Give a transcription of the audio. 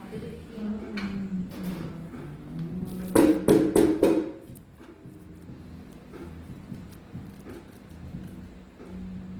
(no speech)